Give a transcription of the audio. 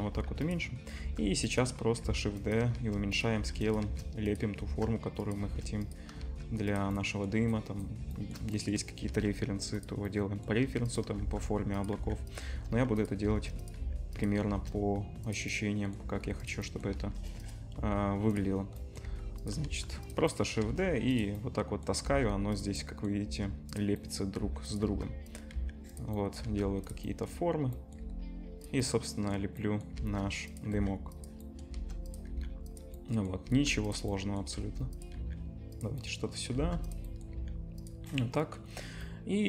Вот так вот уменьшим. И сейчас просто Shift-D и уменьшаем скейлом, лепим ту форму, которую мы хотим для нашего дыма. Там, если есть какие-то референсы, то делаем по референсу, там, по форме облаков. Но я буду это делать примерно по ощущениям, как я хочу, чтобы это выглядело. Значит, просто Shift-D и вот так вот таскаю, оно здесь, как вы видите, лепится друг с другом. Вот, делаю какие-то формы. И, собственно, леплю наш дымок. Ну вот, ничего сложного абсолютно. Давайте что-то сюда. Вот так. И